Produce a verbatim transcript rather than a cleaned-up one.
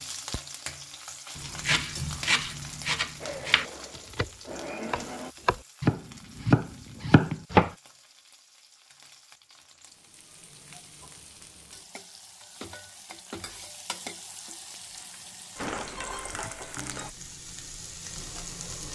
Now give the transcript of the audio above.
(no speech)